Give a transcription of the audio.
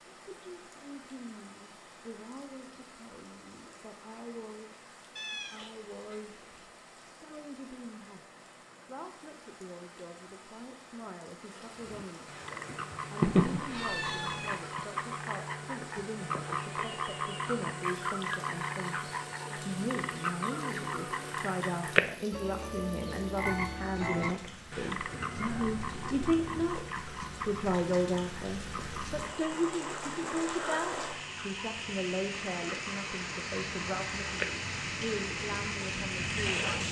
If I were to tell you that I was going to be happy. Ralph looked at the old dog with a quiet smile as he chuckled on him. And the reason was that such a heart stood within him as the prospect of dinner grew fainter and fainter. No, cried Arthur, interrupting him and rubbing his hands in an ecstasy. No, you think not? Replied old Arthur. But don't you think you can talk about? He sat in a low chair looking up into the face of Ralph Nickleby, who, lounging upon the floor,